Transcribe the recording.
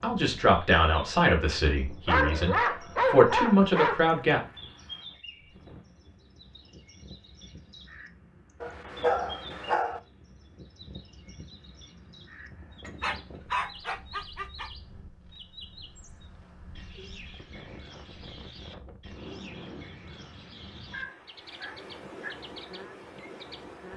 I'll just drop down outside of the city, he reasoned, before too much of a crowd gap.